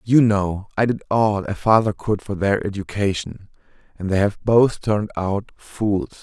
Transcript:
You know, I did all a father could for their education, and they have both turned out fools.